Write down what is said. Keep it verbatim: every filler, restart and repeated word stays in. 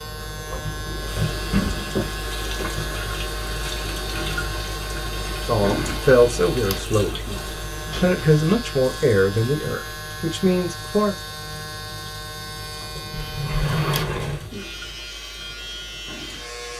All fell so very slowly. The planet has much more air than the Earth, which means far.